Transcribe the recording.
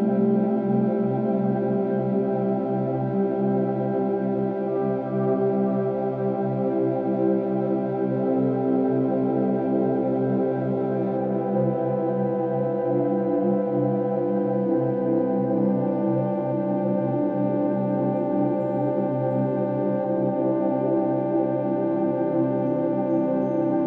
(no speech)